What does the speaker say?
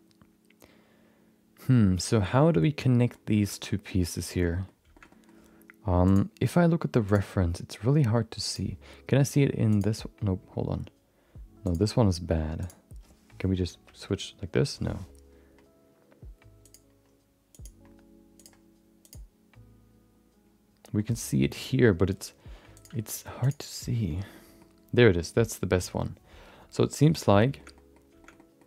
So how do we connect these two pieces here? If I look at the reference, it's really hard to see. Can I see it in this? Nope, hold on. No, this one is bad. Can we just switch like this? No. We can see it here, but it's hard to see. There it is. That's the best one. So it seems like